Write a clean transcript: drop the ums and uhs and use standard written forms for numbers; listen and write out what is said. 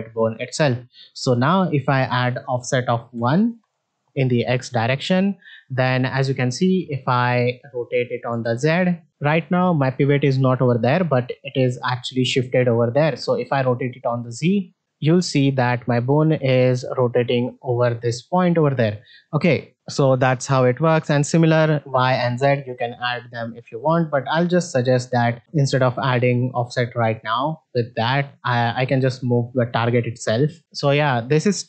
bone itself. So now if I add offset of 1 in the X direction, then as you can see, if I rotate it on the Z, right now my pivot is not over there, but it is actually shifted over there. So if I rotate it on the Z, you'll see that my bone is rotating over this point over there. Okay, so that's how it works. And similar Y and Z, you can add them if you want, but I'll just suggest that instead of adding offset right now with that, I can just move the target itself. So yeah, this is